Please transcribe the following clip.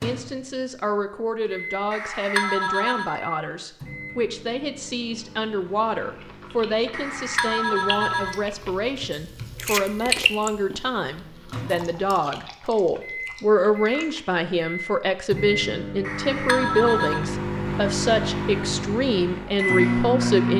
Instances are recorded of dogs having been drowned by otters, which they had seized underwater, for they can sustain the want of respiration for a much longer time than the dog. Cole were arranged by him for exhibition in temporary buildings of such extreme and repulsive